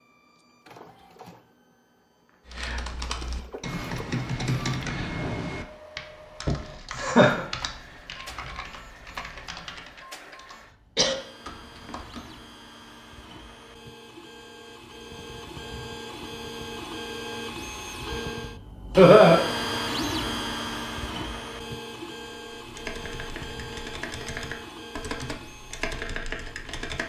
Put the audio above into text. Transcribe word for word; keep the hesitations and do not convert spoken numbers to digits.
(no speech)